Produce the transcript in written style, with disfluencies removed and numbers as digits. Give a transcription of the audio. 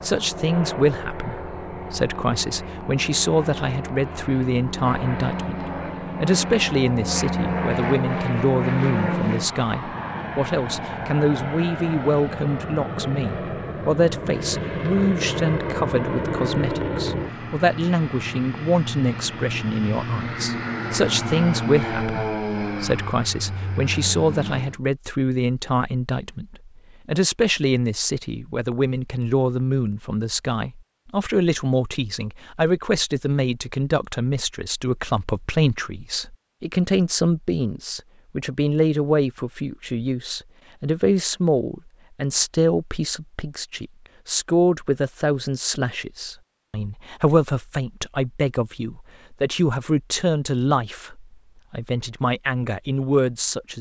"Such things will happen," said Chrysis, when she saw that I had read through the entire indictment, "and especially in this city, where the women can lure the moon from the sky. What else can those wavy well combed locks mean, or that face rouged and covered with cosmetics, or that languishing, wanton expression in your eyes?" "Such things will happen," said Chrysis, when she saw that I had read through the entire indictment, "and especially in this city, where the women can lure the moon from the sky." After a little more teasing, I requested the maid to conduct her mistress to a clump of plane trees. It contained some beans, which had been laid away for future use, and a very small and stale piece of pig's cheek, scored with 1,000 slashes. "However faint, I beg of you, that you have returned to life." I vented my anger in words such as